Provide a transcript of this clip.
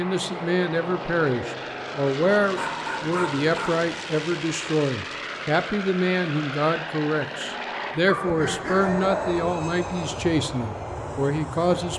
innocent man ever perish, or where were the upright ever destroyed. Happy the man whom God corrects. Therefore spurn not the Almighty's chastening, for he causes